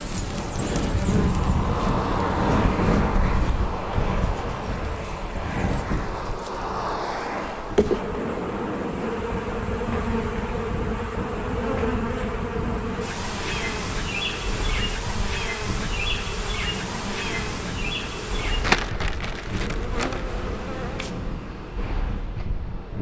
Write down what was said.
(no speech)